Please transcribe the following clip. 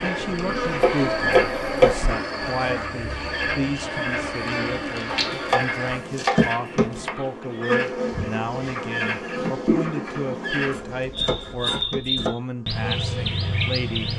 And she looked at Buka, who sat quietly, pleased to be sitting with her, and drank his coffee and spoke a word now and again, or pointed to a queer type or a pretty woman passing lady